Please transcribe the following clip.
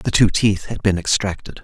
The 2 teeth had been extracted.